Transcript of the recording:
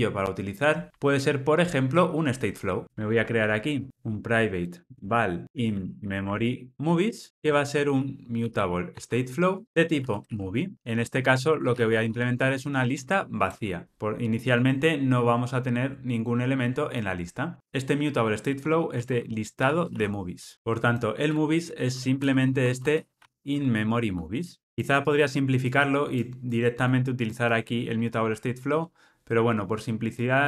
para utilizar puede ser, por ejemplo, un Stateflow. Me voy a crear aquí un private val in memory movies, que va a ser un mutable Stateflow de tipo movie. En este caso, lo que voy a implementar es una lista vacía. Inicialmente no vamos a tener ningún elemento en la lista. Este mutable Stateflow es de listado de movies. Por tanto, el movies es simplemente este in memory movies. Quizá podría simplificarlo y directamente utilizar aquí el mutable Stateflow, pero bueno, por simplicidad